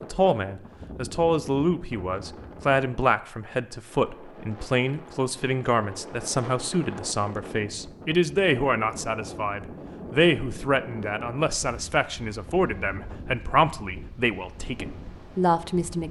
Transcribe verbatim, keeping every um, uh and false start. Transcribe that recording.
A tall man, as tall as Leloup he was, clad in black from head to foot, in plain, close-fitting garments that somehow suited the somber face. It is they who are not satisfied. They who threaten that unless satisfaction is afforded them, and promptly, they will take it, laughed Mister Mc